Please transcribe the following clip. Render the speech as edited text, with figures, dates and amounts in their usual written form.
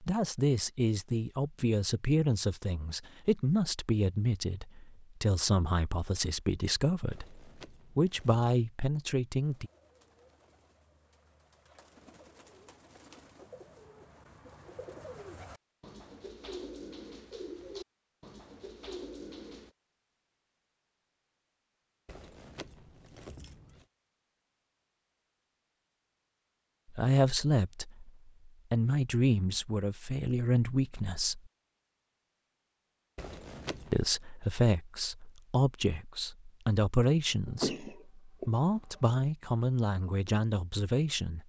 As this is the obvious appearance of things, it must be admitted, till some hypothesis be discovered, which by penetrating I have slept, and my dreams were of failure and weakness. Effects, objects, and operations, marked by common language and observation,